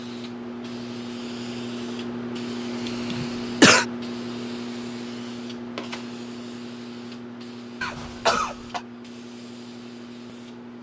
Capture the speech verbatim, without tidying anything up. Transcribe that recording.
(no speech)